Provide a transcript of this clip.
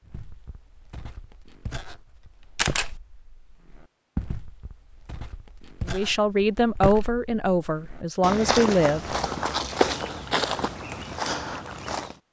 We shall read them over and over as long as we live.